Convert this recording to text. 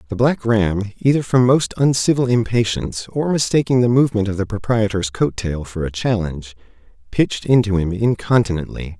The Black Ram, either from most uncivil impatience or mistaking the movement of the proprietor's coat tail for a challenge, pitched into him incontinently,